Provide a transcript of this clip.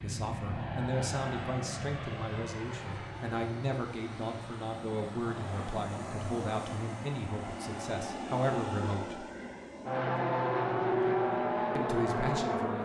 this offer, and their sound advice strengthened my resolution, and I never gave Not for Nando a word in reply that could hold out to him any hope of success, however remote. To his passion for